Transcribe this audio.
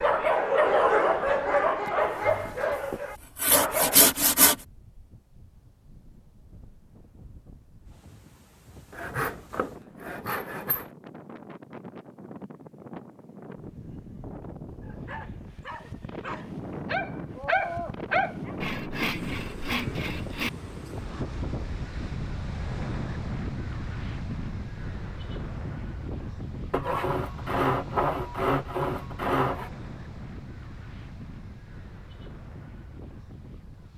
(no speech)